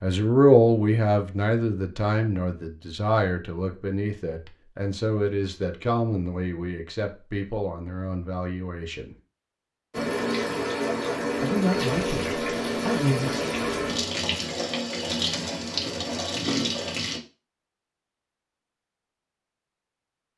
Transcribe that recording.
As a rule, we have neither the time nor the desire to look beneath it, and so it is that commonly we accept people on their own valuation. I do not like it. I mean,